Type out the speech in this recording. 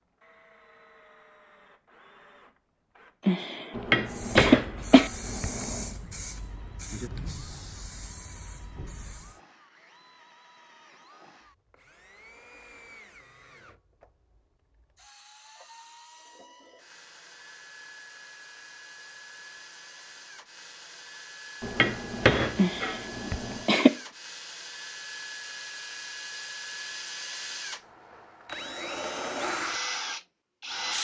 (no speech)